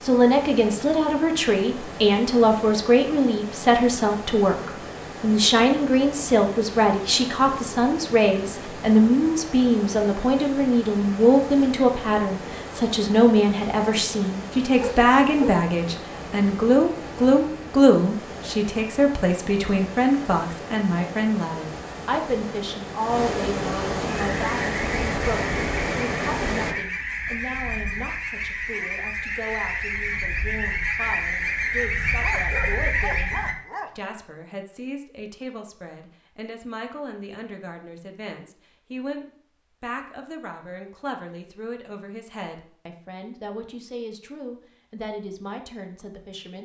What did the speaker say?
So Lynette again slid out of her tree, and, to Laufeyor's great relief, set herself to work. When the shining green silk was ready, she caught the sun's rays and the moon's beams on the point of her needle and wove them into a pattern such as no man had ever seen. She takes bag and baggage, and glue, glue, glue, she takes her place between friend Fox and my friend Lad. I've been fishing all day long until my back is pretty broke. We've caught nothing, and now I am not such a fool as to go out and leave a warm fire and a good supper at your bidding. Jasper had seized a table spread, and as Michael and the under gardeners advanced, he went back of the robber and cleverly threw it over his head. My friend, that what you say is true, and that it is my turn, said the fisherman.